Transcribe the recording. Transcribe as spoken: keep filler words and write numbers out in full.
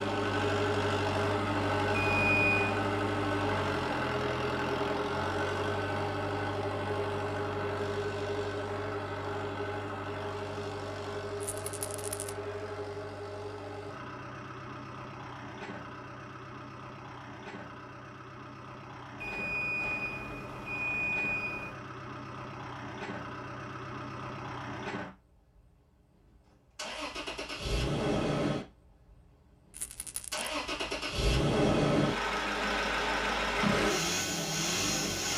(no speech)